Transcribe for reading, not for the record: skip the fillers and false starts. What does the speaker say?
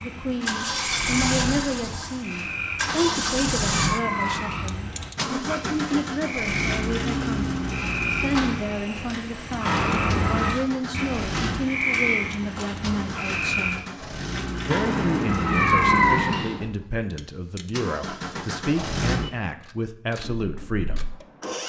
The Queen, and may have never yet seen, turned to say to them, led by Saffron, "With what infinite reverence I await my coming," standing there in front of the fire, while wind and snow continued to rage in the black night outside. There the New Indians are sufficiently independent of the Bureau to speak and act with absolute freedom.